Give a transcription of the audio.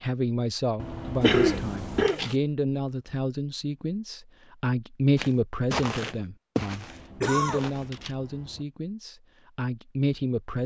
having myself, by this time, gained another 1,000 sequins, I made him a present of them. Gained another 1,000 sequins, I made him a present.